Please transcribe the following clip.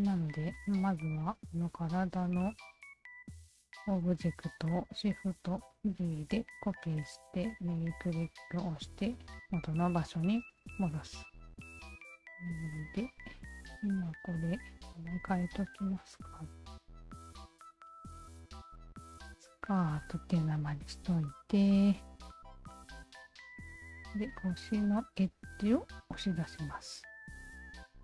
なので、まずはこの体のオブジェクトをシフト D でコピーして右クリックを押して元の場所に戻す。で、今これ変えときますか。スカートっていう名前にしといて、で、腰のエッジを押し出します。